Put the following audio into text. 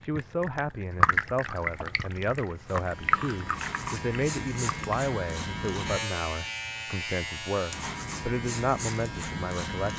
She was so happy in it herself, however, and the other was so happy too, that they made the evenings fly away as if it were but an hour. Circumstances were, but it is not momentous of my recollection.